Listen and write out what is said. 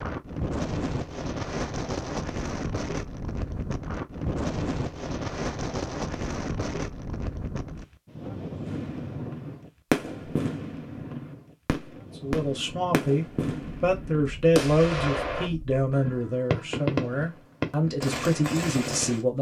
It's a little swampy, but there's dead loads of peat down under there somewhere. And it is pretty easy to see what